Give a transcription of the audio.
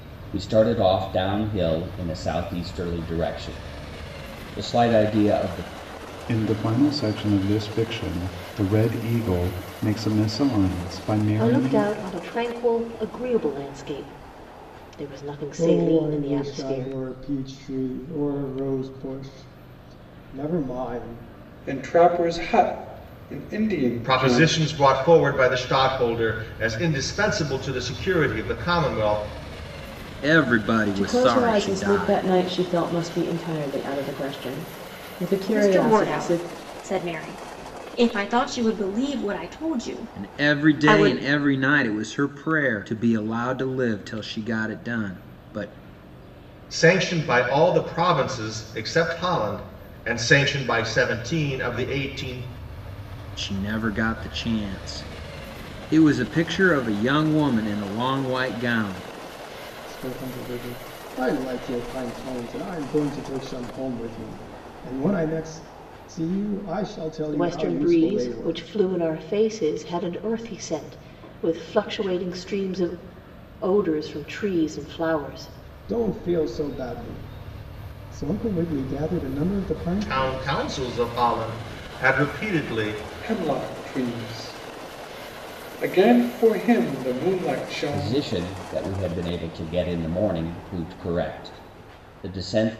We started off downhill in a southeasterly direction. A slight idea of the... In the final section of this fiction, the Red Eagle makes a misalliance by marrying... I looked out on a tranquil, agreeable landscape. There was nothing saline in the atmosphere. Or a peach tree, or a rose bush. Never mind. And Trapper's hut. An Indian propositions brought forward by the stadtholder as indispensable to the security of the Commonwealth. Everybody was sorry she died. To close her eyes and sleep that night she felt must be entirely out of the question. With a curiosity... Mr. Morehouse, said Mary, if I thought you would believe what I told you... And every day and every night it was her prayer to be allowed to live till she got it done. But... Sanctioned by all the provinces except Holland, and sanctioned by 17 of the 18... She never got the chance. It was a picture of a young woman in a long white gown. I like your fine tones, and I'm going to take some home with me. And when I next see you, I shall tell you. The western breeze, which flew in our faces, had an earthy scent, with fluctuating streams of odors from trees and flowers. Don't feel so badly. So Uncle Wiggily gathered a number of the pine town councils of Holland had repeatedly hemlock trees. Again, for him, the moonlight shone. The position that we had been able to get in the morning proved correct. The descent